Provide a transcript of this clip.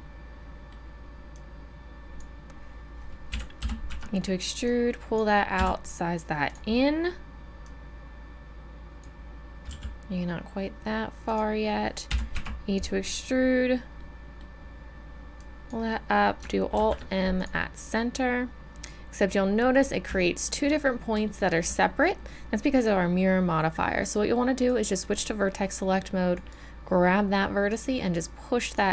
Need to extrude, pull that out, size that in. You're not quite that far yet. Need to extrude, pull that up, do Alt-M at center. Except you'll notice it creates two different points that are separate. That's because of our mirror modifier. So what you'll want to do is just switch to vertex select mode, grab that vertice and just push that